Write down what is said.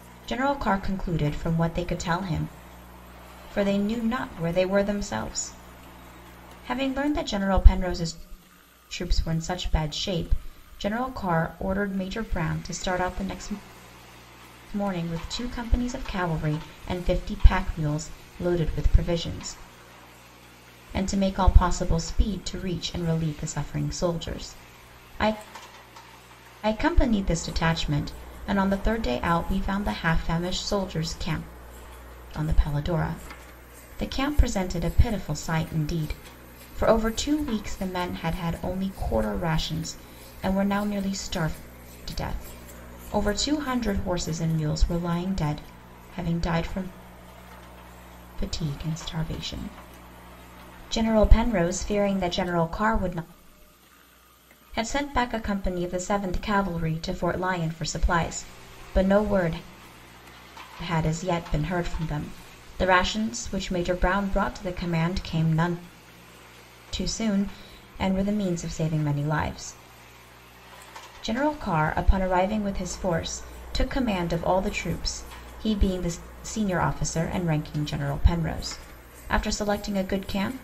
General Carr concluded from what they could tell him, for they knew not where they were themselves. Having learned that General Penrose's troops were in such bad shape, General Carr ordered Major Brown to start out the next morning with 2 companies of cavalry and 50 pack mules loaded with provisions, and to make all possible speed to reach and relieve the suffering soldiers. I accompanied this detachment, and on the 3rd day out we found the half-famished soldiers camped on the Palladora. The camp presented a pitiful sight indeed. For over 2 weeks the men had had only quarter rations, and were now nearly starved to death. Over 200 horses and mules were lying dead, having died from fatigue and starvation. General Penrose, fearing that General Carr would not, had sent back a company of the 7th Cavalry to Fort Lyon for supplies, but no word had as yet been heard from them. The rations which Major Brown brought to the command came none too soon, and were the means of saving many lives. General Carr, upon arriving with his force, took command of all the troops, he being the senior officer and ranking General Penrose. After selecting a good camp,